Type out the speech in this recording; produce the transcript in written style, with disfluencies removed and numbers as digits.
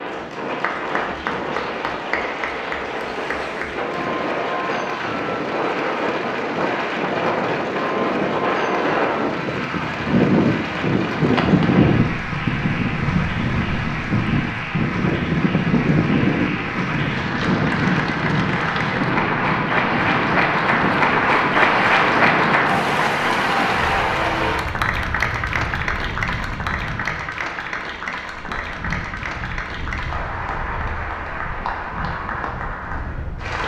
(no speech)